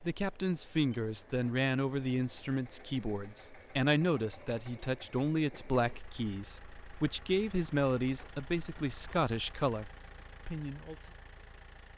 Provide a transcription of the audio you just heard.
The captain's fingers then ran over the instrument's keyboards, and I noticed that he touched only its black keys, which gave his melodies a basically Scottish color. Pinion alto.